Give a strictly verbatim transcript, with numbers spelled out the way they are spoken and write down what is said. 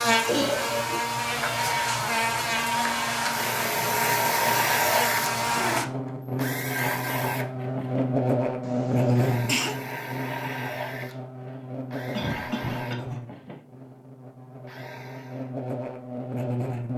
(no speech)